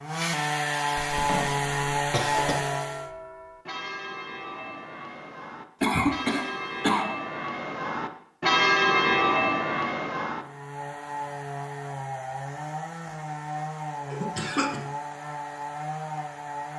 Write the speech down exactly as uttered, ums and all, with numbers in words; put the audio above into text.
(no speech)